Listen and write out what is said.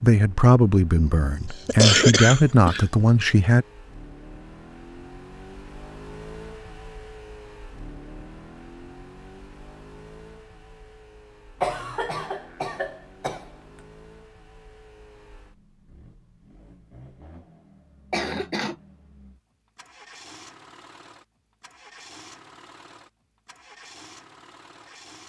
They had probably been burned, and she doubted not that the ones she had